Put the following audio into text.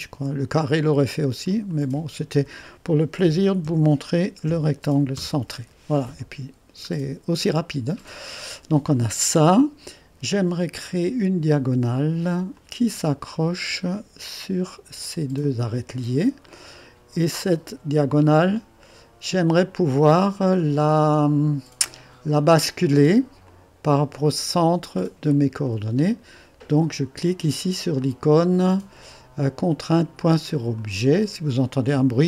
Je crois le carré l'aurait fait aussi, mais bon, c'était pour le plaisir de vous montrer le rectangle centré. Voilà, et puis c'est aussi rapide. Hein. Donc on a ça. J'aimerais créer une diagonale qui s'accroche sur ces deux arêtes liées. Et cette diagonale, j'aimerais pouvoir la basculer par rapport au centre de mes coordonnées. Donc je clique ici sur l'icône contrainte point sur objet. Si vous entendez un bruit,